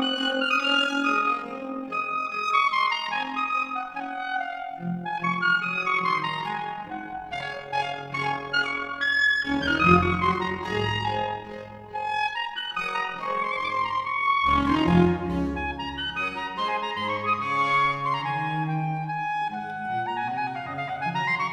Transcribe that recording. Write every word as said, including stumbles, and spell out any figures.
(no speech)